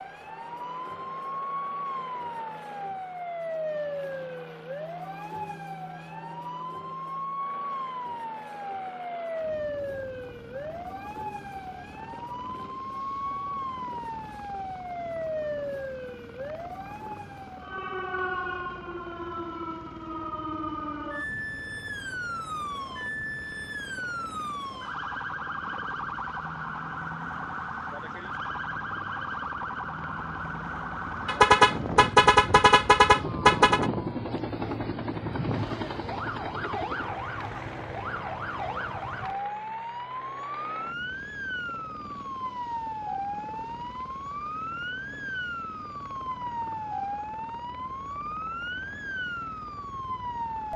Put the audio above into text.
(no speech)